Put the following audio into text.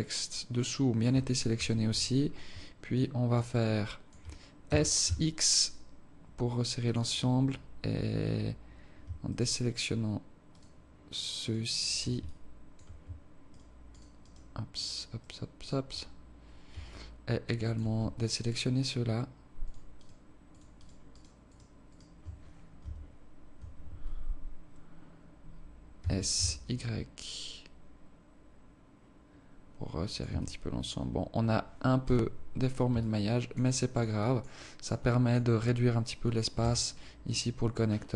texte dessous ont bien été sélectionnés aussi. Puis on va faire SX pour resserrer l'ensemble et en désélectionnant ceux-ci. Et également désélectionner ceux-là. SY pour resserrer un petit peu l'ensemble. Bon, on a un peu déformé le maillage, mais c'est pas grave. Ça permet de réduire un petit peu l'espace ici pour le connecteur.